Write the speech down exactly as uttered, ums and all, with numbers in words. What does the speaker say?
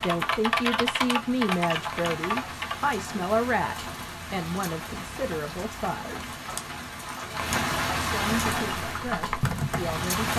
Don't think you deceived me, Madge Brodie. I smell a rat, and one of considerable size. Going to take a brush, he already